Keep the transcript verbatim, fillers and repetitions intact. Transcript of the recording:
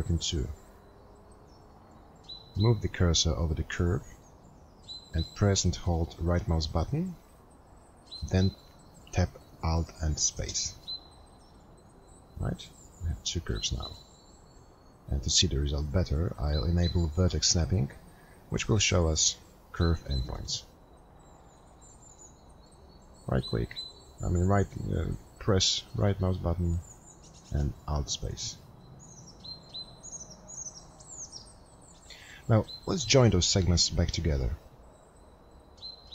Into. Move the cursor over the curve and press and hold right mouse button, then tap Alt and Space. Right? We have two curves now. And to see the result better, I'll enable vertex snapping, which will show us curve endpoints. Right click, I mean right, uh, press right mouse button and Alt Space. Now let's join those segments back together.